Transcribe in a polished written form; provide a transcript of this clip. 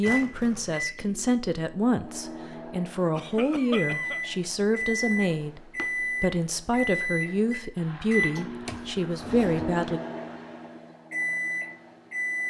The young princess consented at once, and for a whole year she served as a maid. But in spite of her youth and beauty, she was very badly